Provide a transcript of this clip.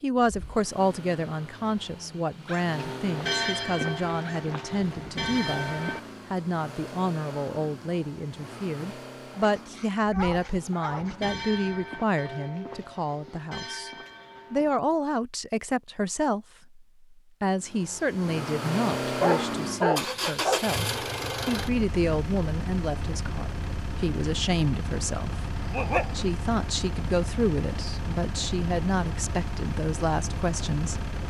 He was, of course, altogether unconscious what grand things his cousin John had intended to do by him, had not the honourable old lady interfered, but he had made up his mind that duty required him to call at the house. "They are all out, except herself." As he certainly did not wish to see herself, he greeted the old woman and left his card. She was ashamed of herself. She thought she could go through with it, but she had not expected those last questions.